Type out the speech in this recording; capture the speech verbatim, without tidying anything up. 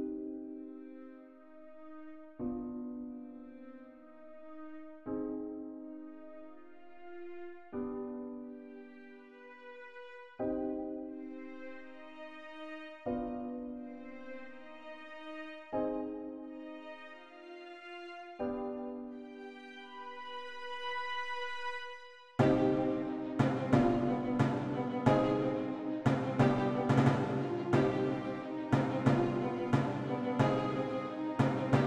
(no speech)